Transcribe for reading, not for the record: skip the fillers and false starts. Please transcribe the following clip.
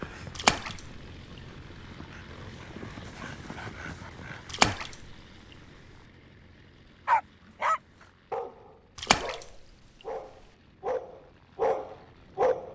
(no speech)